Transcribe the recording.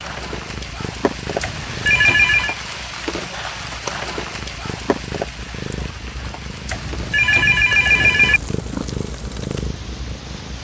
(no speech)